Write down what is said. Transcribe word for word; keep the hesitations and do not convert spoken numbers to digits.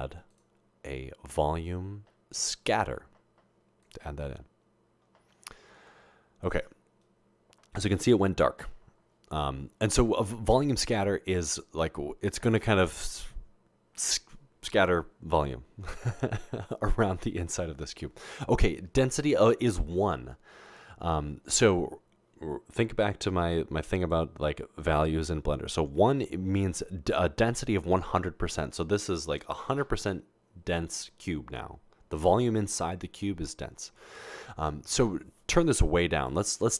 add a volume scatter to add that in. Okay, as you can see, it went dark. Um, and so a volume scatter is like, it's going to kind of scatter volume around the inside of this cube. Okay, density uh, is one. Um, so think back to my, my thing about like values in Blender. So one means a density of one hundred percent. So this is like a one hundred percent dense cube now. The volume inside the cube is dense. Um, so turn this way down. Let's let's